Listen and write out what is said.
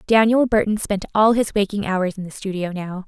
Daniel Burton spent all his waking hours in the studio now.